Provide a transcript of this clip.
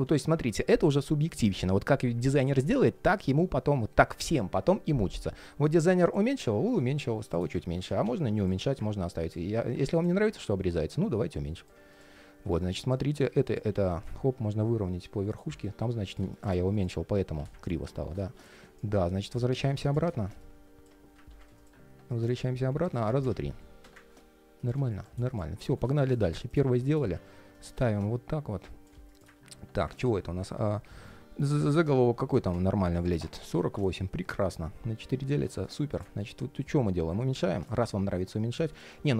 Ну, то есть, смотрите, это уже субъективщина. Вот как дизайнер сделает, так ему потом, так всем потом и мучится. Вот дизайнер уменьшил, стало чуть меньше. А можно не уменьшать, можно оставить. Если вам не нравится, что обрезается, ну, давайте уменьшим. Вот, значит, смотрите, это, хоп, можно выровнять по верхушке. Там, значит, я уменьшил, поэтому криво стало, да. Да, значит, возвращаемся обратно. Возвращаемся обратно, раз, два, три. Нормально, нормально. Все, погнали дальше. Первое сделали. Ставим вот так вот. Так, чего это у нас? Заголовок какой там нормально влезет? 48, прекрасно. На 4 делится, супер. Значит, вот что мы делаем? Уменьшаем. Раз вам нравится уменьшать. Не, ну